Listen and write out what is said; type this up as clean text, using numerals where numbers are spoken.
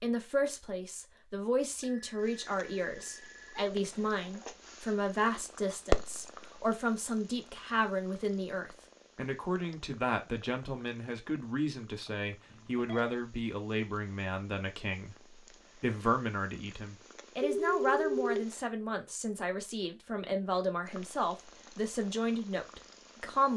In the first place, the voice seemed to reach our ears, at least mine, from a vast distance, or from some deep cavern within the earth. And according to that, the gentleman has good reason to say he would rather be a laboring man than a king, if vermin are to eat him. It is now rather more than 7 months since I received from M. Valdemar himself the subjoined note. Calmly